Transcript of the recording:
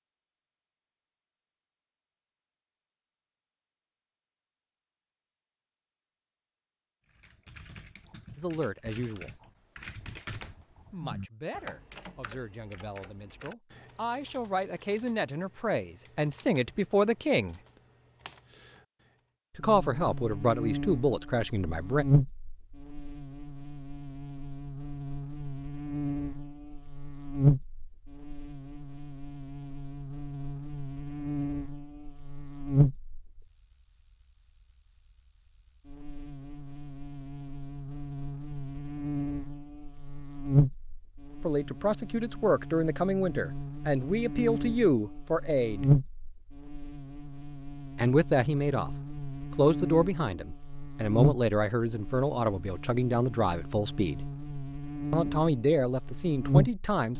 Alert as usual. Much better, observed Jungabello the minstrel. I shall write a canzonet in her praise, and sing it before the king. To call for help would have brought at least 2 bullets crashing into my brain. To prosecute its work during the coming winter, and we appeal to you for aid. And with that he made off, closed the door behind him, and a moment later I heard his infernal automobile chugging down the drive at full speed. Aunt Tommy Dare left the scene 20 times